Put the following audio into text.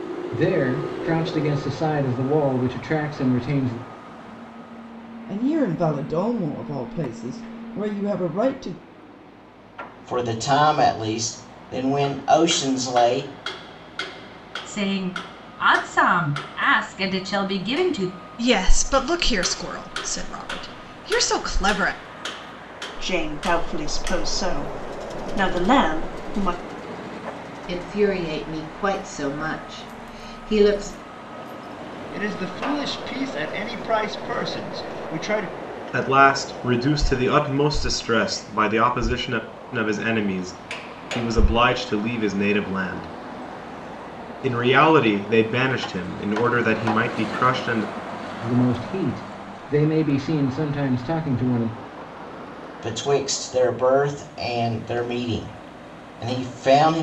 There, crouched against the side of the wall which attracts and retains... And here in Valedolmo, of all places, where you have a right to... For the time, at least, than when oceans lay... Saying, Adsam, ask and it shall be given to... Yes, but look here, Squirrel, said Robert. You're so clever at... Jane doubtfully supposed so. Now the lamb, who might... infuriate me quite so much. He looks... It is the foolish peace at any price persons. We try to... At last, reduced to the utmost distress by the opposition of his enemies, he was obliged to leave his native land. In reality, they banished him in order that he might be crushed and... The most heat. They may be seen sometimes talking to one another. Betwixt their birth and their meeting. And he found